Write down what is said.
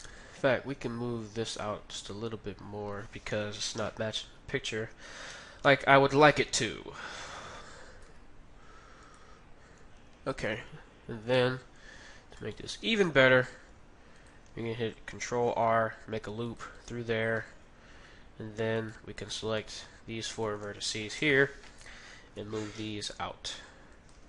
In fact, we can move this out just a little bit more because it's not matching the picture like I would like it to. Okay, and then to make this even better, we can hit Control R, make a loop through there, and then we can select these 4 vertices here and move these out.